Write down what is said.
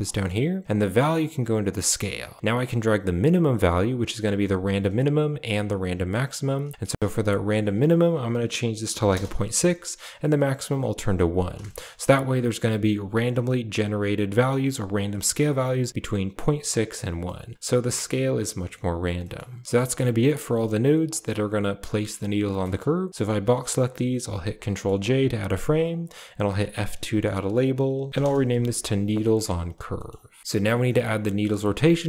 is down here, and the value can go into the scale. Now I can drag the minimum value, which is going to be the random minimum and the random maximum. And so for the random minimum, I'm going to change this to like a 0.6, and the maximum I'll turn to 1. So that way there's going to be randomly generated values or random scale values between 0.6 and 1. So the scale is much more random. So that's going to be it for all the nodes that are going to place the needles on the curve. So if I box select these, I'll hit Ctrl-J to add a frame, and I'll hit F2 to add a label, and I'll rename this to needles on curve. So now we need to add the needles rotation